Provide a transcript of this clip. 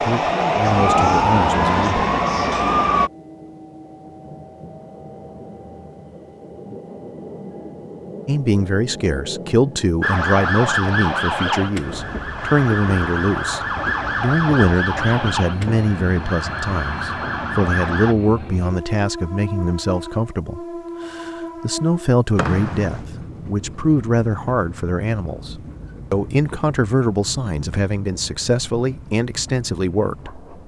Almost to the images, man. Game being very scarce, killed 2 and dried most of the meat for future use, turning the remainder loose. During the winter, the trappers had many very pleasant times, for they had little work beyond the task of making themselves comfortable. The snow fell to a great depth, which proved rather hard for their animals, though incontrovertible signs of having been successfully and extensively worked.